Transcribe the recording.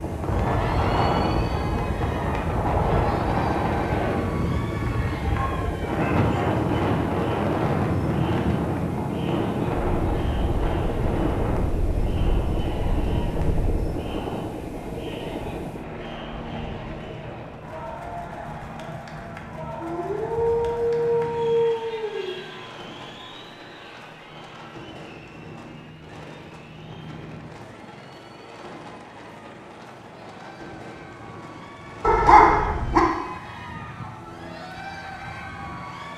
(no speech)